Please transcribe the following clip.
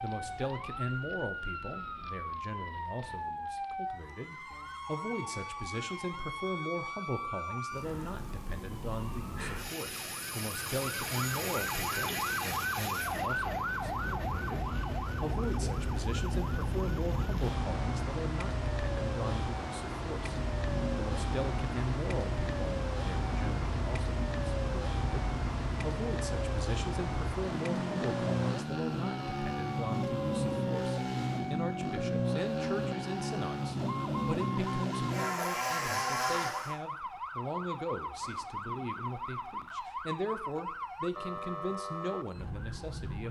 The most delicate and moral people, they are generally also the most cultivated, avoid such positions and prefer more humble callings that are not dependent on the use of force. The most delicate and moral people, they are generally also the most cultivated, avoid such positions and prefer more humble callings that are not dependent on the use of force. The most delicate and moral people, they are generally also the most cultivated, avoid such positions and prefer more humble callings that are not dependent on the use of force. In archbishops and churches and synods, but it becomes more and more evident that they have long ago ceased to believe in what they preach, and therefore they can convince no one of the necessity of